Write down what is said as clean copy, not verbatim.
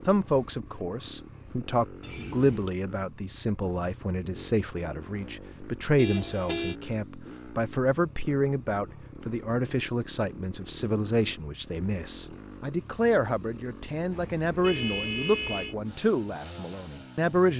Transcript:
Some folks, of course, who talk glibly about the simple life when it is safely out of reach, betray themselves in camp by forever peering about for the artificial excitements of civilization which they miss. I declare, Hubbard, you're tanned like an aboriginal, and you look like one too, laughed Maloney. An aboriginal.